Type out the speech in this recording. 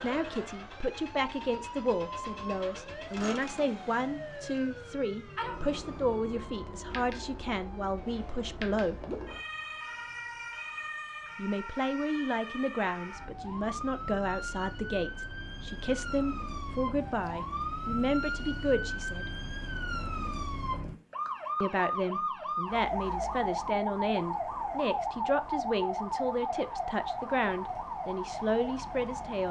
"Now, Kitty, put your back against the wall," said Lois, "and when I say 1, 2, 3, push the door with your feet as hard as you can while we push below. You may play where you like in the grounds, but you must not go outside the gate." She kissed them for goodbye. "Remember to be good," she said, about them, and that made his feathers stand on end. Next he dropped his wings until their tips touched the ground. Then he slowly spread his tail